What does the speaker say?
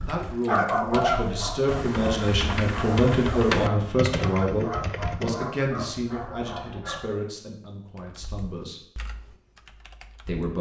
That room, in which her disturbed imagination had tormented her on her first arrival, was again the scene of agitated spirits and unquiet slumbers. They were